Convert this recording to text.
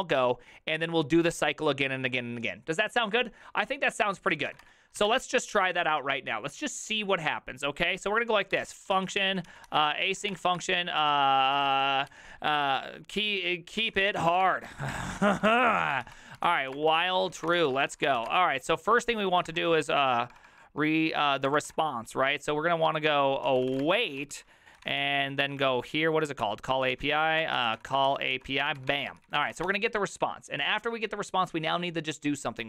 go, and then we'll do the cycle again and again and again. Does that sound good? I think that sounds pretty good. So let's just try that out right now. Let's just see what happens, okay? So we're going to go like this. Function, async function, keep it hard. All right, while true. Let's go. All right, so first thing we want to do is the response, right? So we're going to want to go await and then go here. What is it called? Call API, call API, bam. All right, so we're going to get the response. And after we get the response, we now need to just do something.